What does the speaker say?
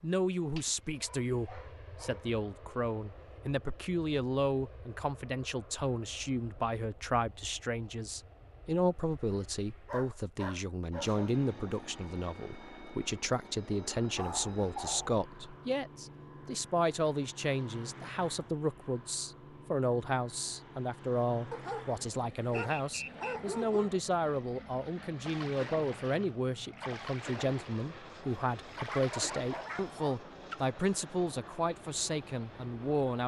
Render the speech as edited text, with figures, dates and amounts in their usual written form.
"Know you who speaks to you," said the old crone, in the peculiar low and confidential tone assumed by her tribe to strangers. In all probability, both of these young men joined in the production of the novel, which attracted the attention of Sir Walter Scott. Yet, despite all these changes, the house of the Rookwoods, for an old house, and after all, what is like an old house, was no undesirable or uncongenial abode for any worshipful country gentleman who had a great estate. Thy principles are quite forsaken and worn out.